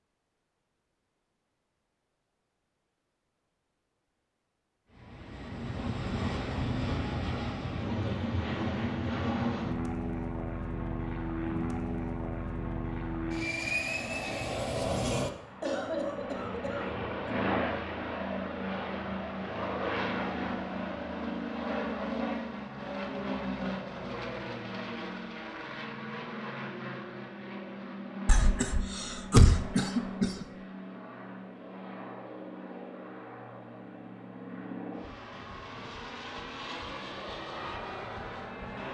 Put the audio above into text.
(no speech)